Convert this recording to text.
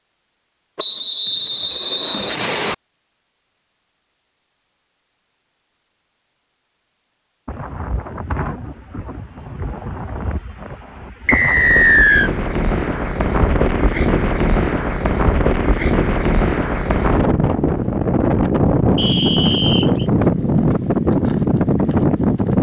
(no speech)